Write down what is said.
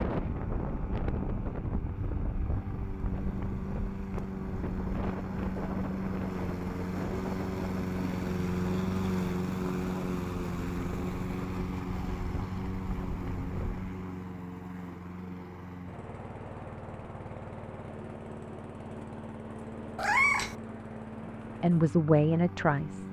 And was away in a trice.